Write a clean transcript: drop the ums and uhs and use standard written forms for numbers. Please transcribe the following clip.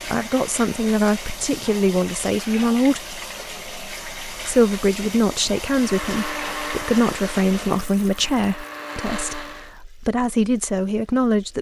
I've got something that I particularly want to say to you, my lord." Silverbridge would not shake hands with him, but could not refrain from offering him a chair test. But as he did so, he acknowledged that